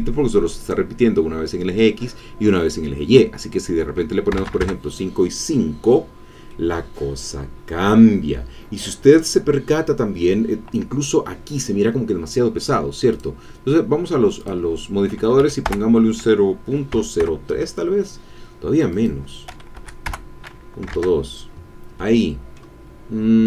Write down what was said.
porque solo se está repitiendo una vez en el eje X y una vez en el eje Y. Así que si de repente le ponemos, por ejemplo, 5 y 5, la cosa cambia. Y si usted se percata también, incluso aquí se mira como que demasiado pesado, ¿cierto? Entonces vamos a los modificadores y pongámosle un 0.03 tal vez. Todavía menos. 0.2. Ahí.